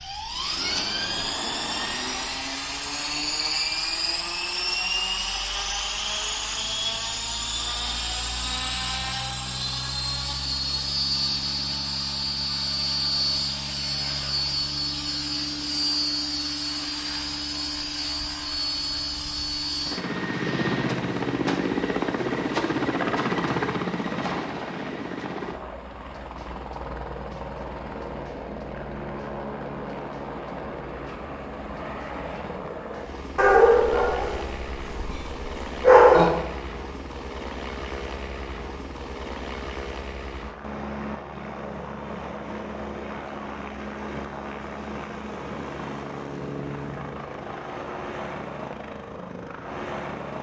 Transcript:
(no speech)